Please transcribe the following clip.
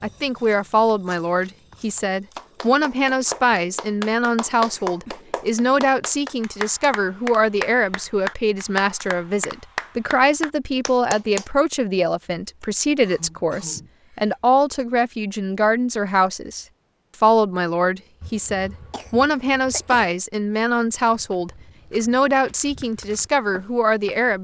"I think we are followed, my lord," he said. "One of Hanno's spies in Manon's household is no doubt seeking to discover who are the Arabs who have paid his master a visit." The cries of the people at the approach of the elephant preceded its course, and all took refuge in gardens or houses. "Followed, my lord," he said. "One of Hanno's spies in Manon's household is no doubt seeking to discover who are the Arabs